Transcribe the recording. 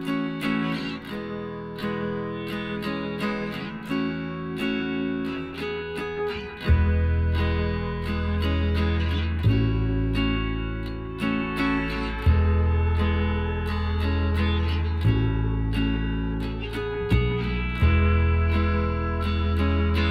(no speech)